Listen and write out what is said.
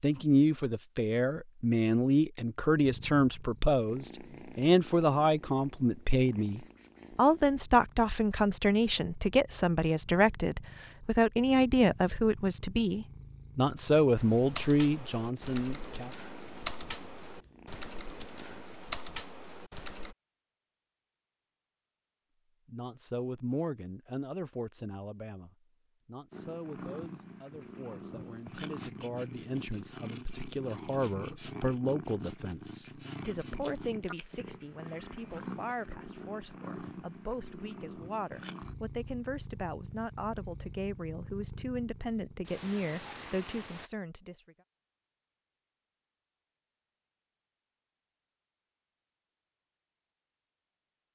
thanking you for the fair, manly, and courteous terms proposed, and for the high compliment paid me. All then stalked off in consternation to get somebody as directed, without any idea of who it was to be. Not so with Moultrie, Johnson, Catherine. Not so with Morgan and other forts in Alabama. Not so with those other forts that were intended to guard the entrance of a particular harbor for local defense. 'Tis a poor thing to be 60 when there's people far past 80, a boast weak as water. What they conversed about was not audible to Gabriel, who was too independent to get near, though too concerned to disregard.